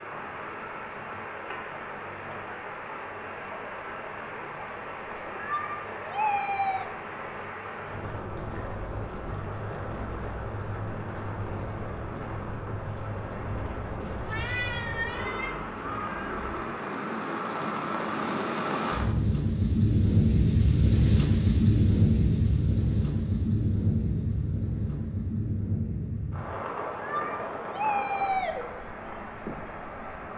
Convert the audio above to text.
(no speech)